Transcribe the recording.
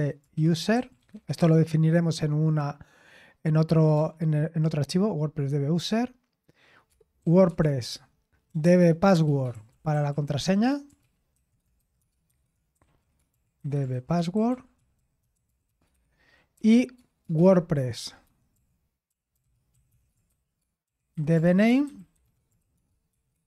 user. Esto lo definiremos en otro archivo, WordPress DB user. WordPress DB password para la contraseña. DB password. Y WordPress DB name